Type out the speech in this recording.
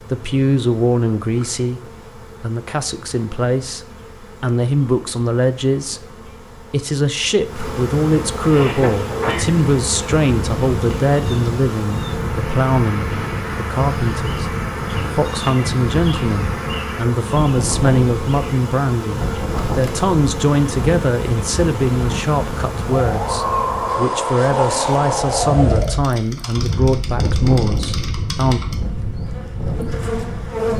The pews are worn and greasy, and the cassocks in place, and the hymn books on the ledges. It is a ship with all its crew aboard, the timbers strained to hold the dead and the living, the ploughmen, the carpenters, fox-hunting gentlemen, and the farmers smelling of mutton brandy. Their tongues join together in syllabing the sharp-cut words, which forever slice asunder time and the broad-backed moors.